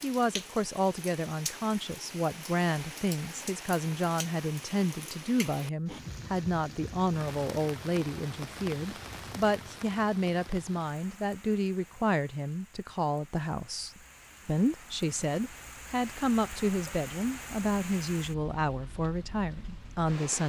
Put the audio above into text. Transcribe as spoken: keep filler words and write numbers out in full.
He was, of course, altogether unconscious what grand things his cousin John had intended to do by him, had not the honourable old lady interfered, but he had made up his mind that duty required him to call at the house. And, she said, had come up to his bedroom about his usual hour for retiring on this Sunday.